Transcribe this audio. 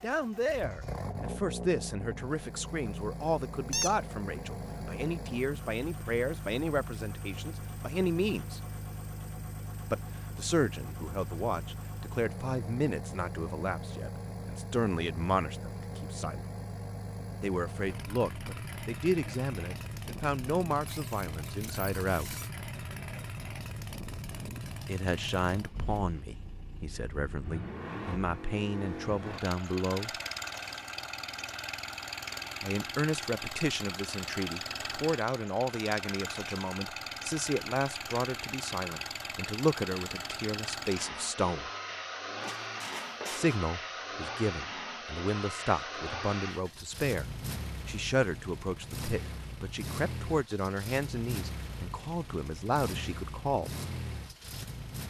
Down there! At first this and her terrific screams were all that could be got from Rachel, by any tears, by any prayers, by any representations, by any means. But the surgeon, who held the watch, declared 5 minutes not to have elapsed yet, and sternly admonished them to keep silent. They were afraid to look, but they did examine it, and found no marks of violence inside or out. "It has shined upon me," he said reverently, "in my pain and trouble down below." By an earnest repetition of this entreaty, poured out in all the agony of such a moment, Sissy at last brought her to be silent, and to look at her with a tearless face of stone. The signal was given, and the windlass stopped with abundant rope to spare. She shuddered to approach the pit, but she crept towards it on her hands and knees, and called to him as loud as she could call.